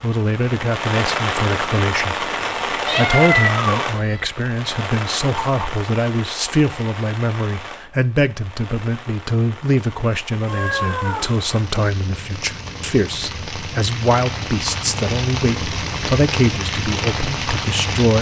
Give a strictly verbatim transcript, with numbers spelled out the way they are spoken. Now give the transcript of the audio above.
A little later, the captain asked me for an explanation. I told him that my experience had been so horrible that I was fearful of my memory, and begged him to permit me to leave the question unanswered until some time in the future. Fierce as wild beasts that only wait for their cages to be opened to destroy